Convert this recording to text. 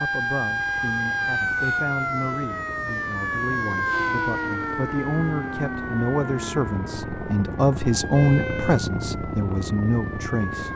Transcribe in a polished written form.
Up above, in attic, they found Marie, the elderly wife of the butler. But the owner kept no other servants, and of his own presence there was no trace.